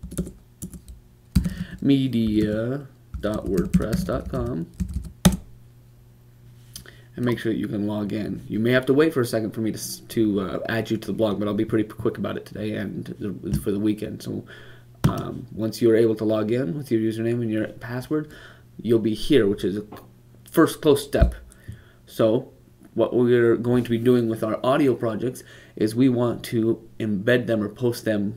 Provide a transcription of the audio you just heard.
media.wordpress.com, and make sure that you can log in. You may have to wait for a second for me to add you to the blog, but I'll be pretty quick about it today and for the weekend. So once you're able to log in with your username and your password, you'll be here, which is a first close step. So what we're going to be doing with our audio projects is we want to embed them or post them